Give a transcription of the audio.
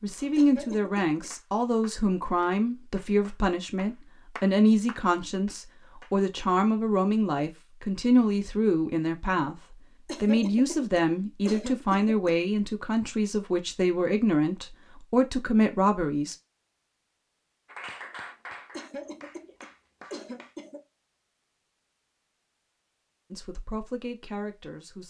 receiving into their ranks all those whom crime, the fear of punishment, an uneasy conscience, or the charm of a roaming life continually threw in their path. They made use of them either to find their way into countries of which they were ignorant, or to commit robberies. With profligate characters who